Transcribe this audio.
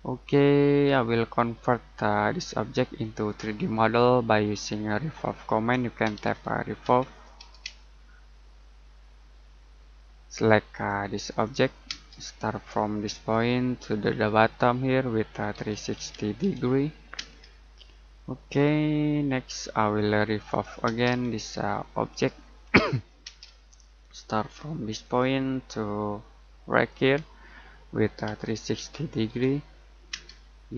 Okay, I will convert this object into 3D model by using a revolve command. You can tap revolve, select this object, start from this point to the bottom here with 360 degree. Okay, next I will revolve again this object, start from this point to right here with 360 degree.